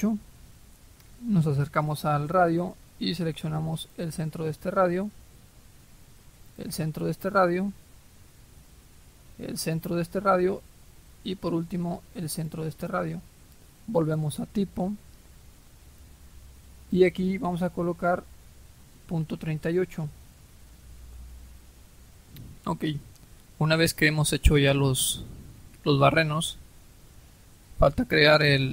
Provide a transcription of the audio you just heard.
Nos acercamos al radio y seleccionamos el centro de este radio, el centro de este radio, el centro de este radio y por último el centro de este radio. Volvemos a tipo y aquí vamos a colocar punto 38. Ok, una vez que hemos hecho ya los barrenos, falta crear